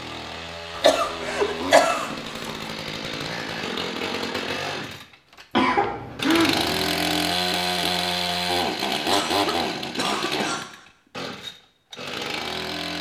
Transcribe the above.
(no speech)